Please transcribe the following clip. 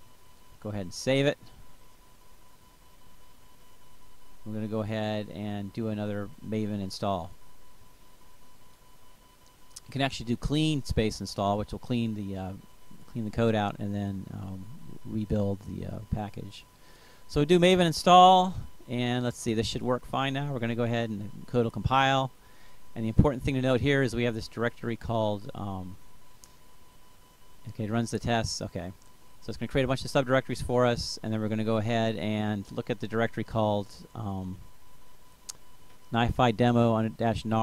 Go ahead and save it. We're going to go ahead and do another Maven install. You can actually do clean space install, which will clean the code out and then rebuild the package. So do Maven install, and let's see, this should work fine now. We're going to go ahead and the code will compile. And the important thing to note here is we have this directory called, okay, it runs the tests, okay. So it's going to create a bunch of subdirectories for us, and then we're going to go ahead and look at the directory called NiFi demo -nar